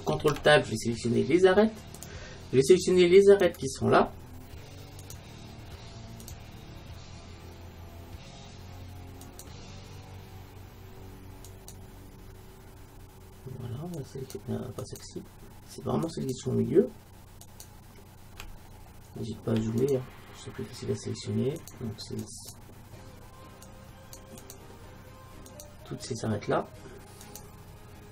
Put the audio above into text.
CTRL Tab, je vais sélectionner les arêtes. Je vais sélectionner les arêtes qui sont là. Voilà, on va sélectionner pas celle-ci. C'est vraiment celle qui sont au milieu. N'hésite pas à zoomer, hein. C'est plus facile à sélectionner. Donc c'est toutes ces arêtes là.